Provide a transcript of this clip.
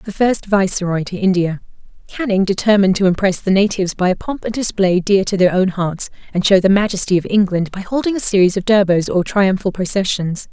the first viceroy to India. Canning determined to impress the natives by a pomp and display dear to their own hearts and show the majesty of England by holding a series of durbos or triumphal processions.